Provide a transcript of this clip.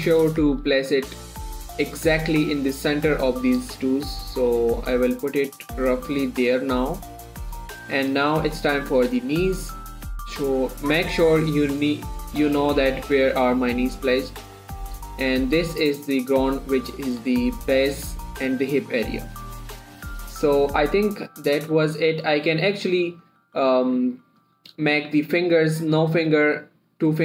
sure to place it exactly in the center of these twos. So I will put it roughly there now. And now it's time for the knees. So make sure you know that where are my knees placed. And this is the ground, which is the base and the hip area. So I think that was it. I can actually make the fingers, no finger, 2 fingers